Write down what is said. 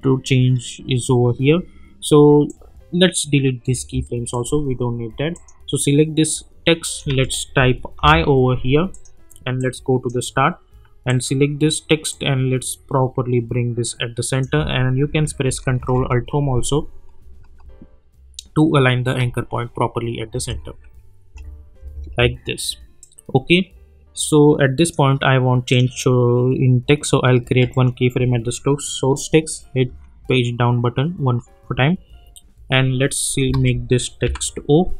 to change is over here. So let's delete these keyframes also, we don't need that. So select this text, let's type I over here and let's go to the start and select this text and let's properly bring this at the center, and you can press Ctrl Alt Home also to align the anchor point properly at the center like this. Okay, so at this point I want change in text, so I'll create one keyframe at the source text, hit page down button one time and let's see, make this text O